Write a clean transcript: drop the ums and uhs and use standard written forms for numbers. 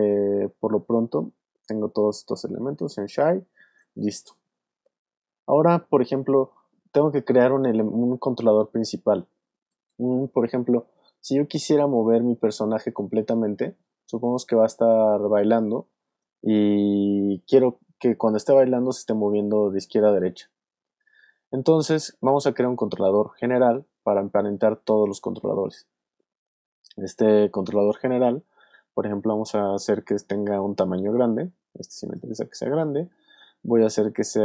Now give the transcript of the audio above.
Por lo pronto tengo todos estos elementos en Shy, listo. Ahora, por ejemplo, tengo que crear un controlador principal. Por ejemplo, si yo quisiera mover mi personaje completamente, supongamos que va a estar bailando y quiero que cuando esté bailando se esté moviendo de izquierda a derecha. Entonces vamos a crear un controlador general para emparentar todos los controladores. Este controlador general, por ejemplo, vamos a hacer que tenga un tamaño grande. Este sí me interesa que sea grande. Voy a hacer que sea